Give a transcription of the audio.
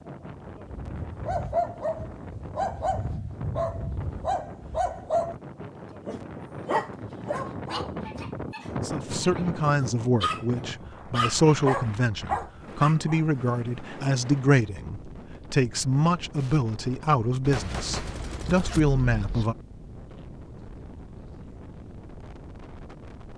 Of certain kinds of work which, by social convention, come to be regarded as degrading, takes much ability out of business. Industrial map of